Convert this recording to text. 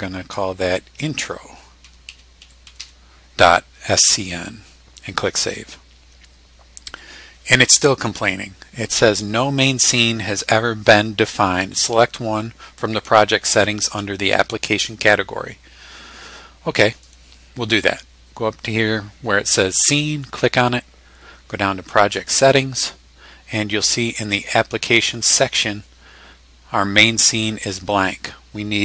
going to call that intro.scn and click Save. And it's still complaining. It says no main scene has ever been defined. Select one from the project settings under the application category. Okay, we'll do that. Go up to here where it says Scene, click on it, go down to Project Settings, and you'll see in the Application section our main scene is blank. We need